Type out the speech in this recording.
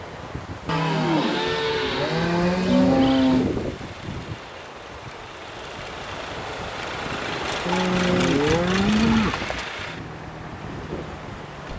(no speech)